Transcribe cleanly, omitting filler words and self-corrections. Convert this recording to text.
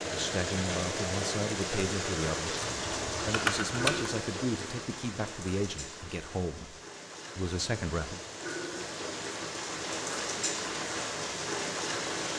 Stretching around to one side of the table to the other, and it was as much as I could do to take the key back to the agent and get home. It was a second round.